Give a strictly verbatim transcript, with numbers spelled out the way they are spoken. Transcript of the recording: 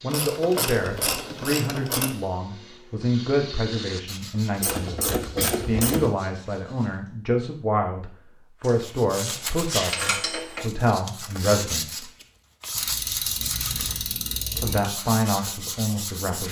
One of the old barracks, three hundred feet long, was in good preservation in nineteen oh six, being utilized by the owner, Joseph Wild, for a store, post office, hotel, and residence. But that fine ox was almost a replica.